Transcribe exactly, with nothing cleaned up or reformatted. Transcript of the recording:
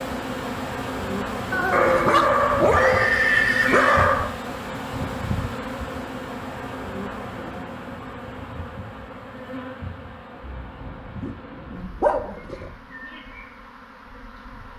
(no speech)